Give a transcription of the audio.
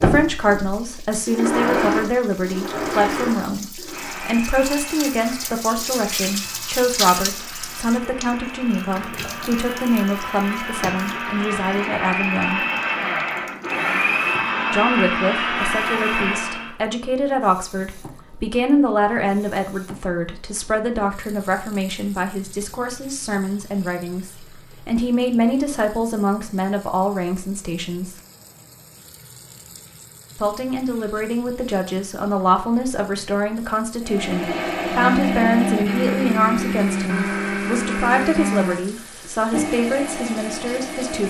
The French cardinals, as soon as they recovered their liberty, fled from Rome, and protesting against the forced election, chose Robert, son of the Count of Geneva, who took the name of Clement VII and resided at Avignon. John Wycliffe, a secular priest, educated at Oxford, began in the latter end of Edward III to spread the doctrine of Reformation by his discourses, sermons, and writings, and he made many disciples amongst men of all ranks and stations. Consulting and deliberating with the judges on the lawfulness of restoring the Constitution, found his barons immediately in arms against him, was deprived of his liberty, saw his favorites, his ministers, his tutors,